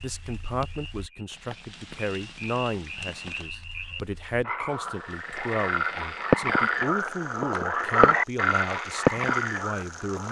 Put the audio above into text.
This compartment was constructed to carry 9 passengers, but it had constantly 12 in. So the awful war cannot be allowed to stand in the way of the